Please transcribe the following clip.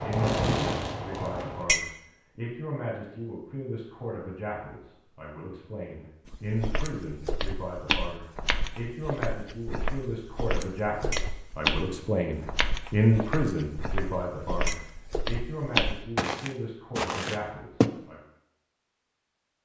"Indeed," replied the farmer, "if your majesty will clear this court of the jackals, I will explain." "In truth," replied the farmer, "if your majesty will clear this court of the jackals, I will explain." "In prison," replied the farmer, "if your majesty will clear this court of the jackals,